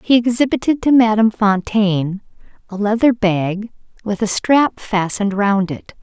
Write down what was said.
He exhibited to Madame Fontaine a leather bag with a strap fastened round it.